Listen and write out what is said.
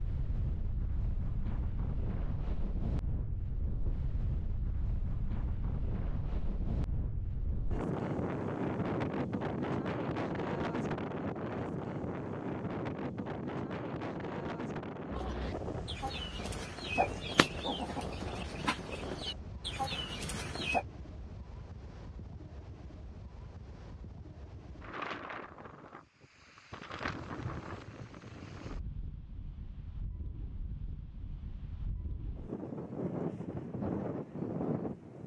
(no speech)